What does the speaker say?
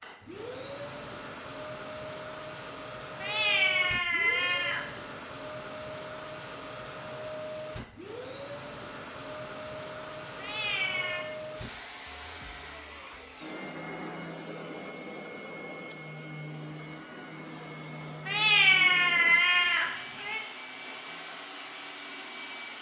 (no speech)